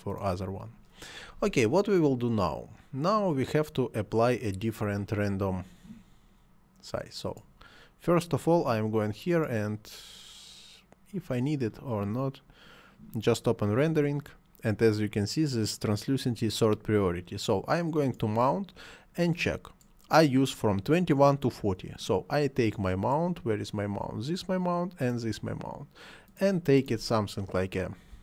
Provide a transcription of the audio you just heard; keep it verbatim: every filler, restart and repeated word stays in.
for other one. Okay, what we will do now? Now we have to apply a different random size. So first of all, I am going here, and if I need it or not, just open rendering, and as you can see, this translucency sort priority. So I am going to mount and check. I use from twenty-one to forty. So I take my mount. Where is my mount? This my mount and this my mount, and take it something like a